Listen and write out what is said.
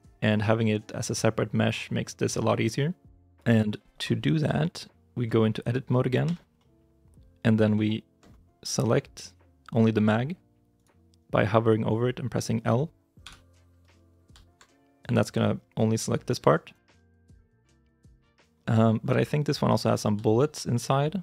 and having it as a separate mesh makes this a lot easier. And to do that, we go into edit mode again, and then we select only the mag by hovering over it and pressing L. And that's gonna only select this part. But I think this one also has some bullets inside,